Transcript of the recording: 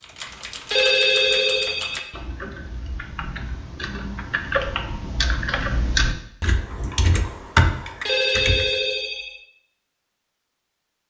(no speech)